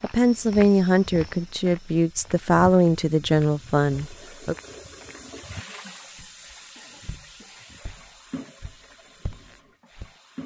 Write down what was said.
A Pennsylvania hunter contributes the following to the general fund.